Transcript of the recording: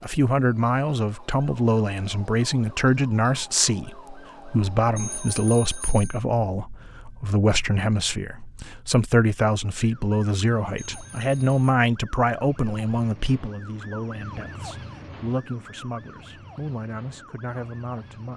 A few hundred miles of tumbled lowlands embracing the turgid Nares Sea, whose bottom is the lowest point of all of the Western Hemisphere, some 30,000 feet below the zero height. I had no mind to pry openly among the people of these lowland depths, looking for smugglers. Moonlight on us could not have amounted to much.